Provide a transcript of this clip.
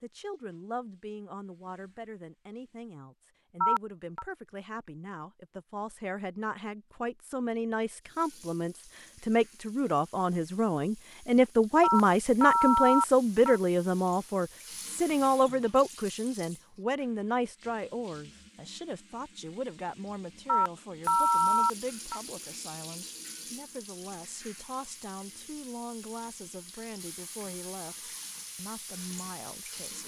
The children loved being on the water better than anything else, and they would have been perfectly happy now if the false hare had not had quite so many nice compliments to make to Rudolph on his rowing, and if the white mice had not complained so bitterly of them all for sitting all over the boat cushions and wetting the nice dry oars. I should have thought you would have got more material for your book in one of the big public asylums. Nevertheless, he tossed down 2 long glasses of brandy before he left. Not the mild cases.